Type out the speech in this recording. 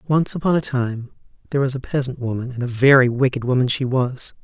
Once upon a time, there was a peasant woman, and a very wicked woman she was.